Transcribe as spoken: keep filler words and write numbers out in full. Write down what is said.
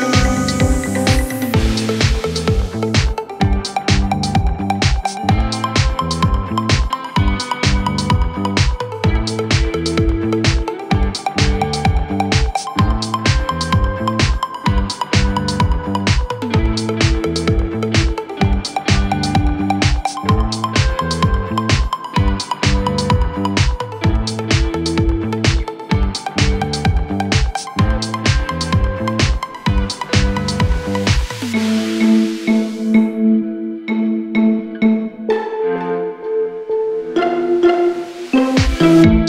(no speech)